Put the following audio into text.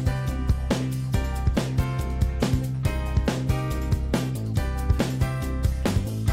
(no speech)